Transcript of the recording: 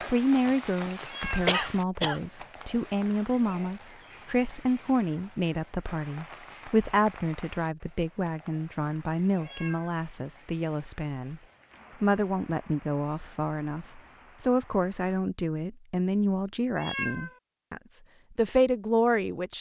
3 merry girls, a pair of small boys, 2 amiable mammas, Chris and Corny made up the party, with Abner to drive the big wagon drawn by Milk and Molasses, the yellow span. Mother won't let me go off far enough, so of course I don't do it, and then you all jeer at me. The fate of glory which